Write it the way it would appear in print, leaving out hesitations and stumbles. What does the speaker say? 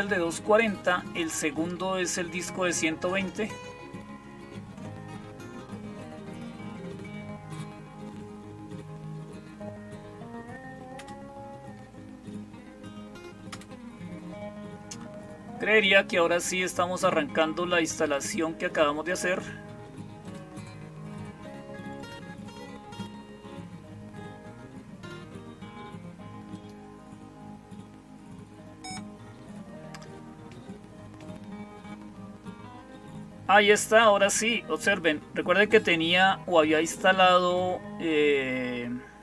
el de 240, el segundo es el disco de 120. Creería que ahora sí estamos arrancando la instalación que acabamos de hacer. Ahí está, ahora sí, observen. Recuerden que tenía o había instalado